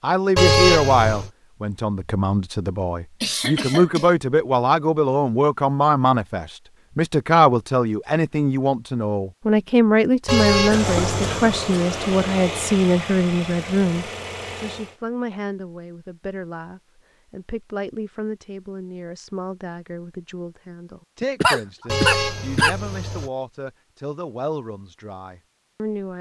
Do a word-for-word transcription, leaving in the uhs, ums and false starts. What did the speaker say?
I'll leave you here a while, went on the commander to the boy. You can look about a bit while I go below and work on my manifest. Mister Carr will tell you anything you want to know. When I came rightly to my remembrance, they questioned me as to what I had seen and heard in the Red Room. So she flung my hand away with a bitter laugh, and picked lightly from the table and near a small dagger with a jewelled handle. Take, for instance, you never miss the water till the well runs dry. I never knew I